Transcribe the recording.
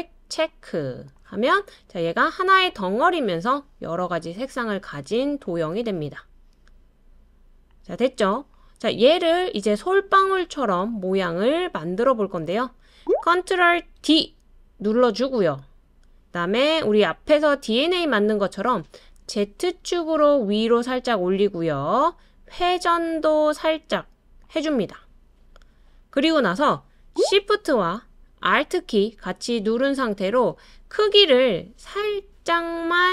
체크 하면 자, 얘가 하나의 덩어리면서 여러 가지 색상을 가진 도형이 됩니다. 자, 됐죠? 자, 얘를 이제 솔방울처럼 모양을 만들어 볼 건데요. Ctrl D 눌러주고요. 그 다음에 우리 앞에서 DNA 만든 것처럼 Z축으로 위로 살짝 올리고요. 회전도 살짝 해줍니다. 그리고 나서 Shift와 Alt 키 같이 누른 상태로 크기를 살짝만